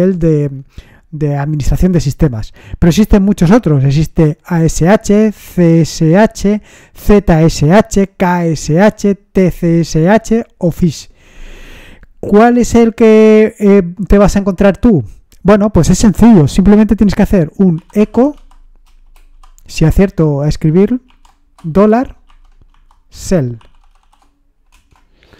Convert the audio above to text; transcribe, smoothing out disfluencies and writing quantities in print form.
de administración de sistemas, pero existen muchos otros. Existe ASH, CSH, ZSH, KSH, TCSH o FISH. ¿Cuál es el que te vas a encontrar tú? Bueno, pues es sencillo, simplemente tienes que hacer un echo, si acierto a escribir, $shell.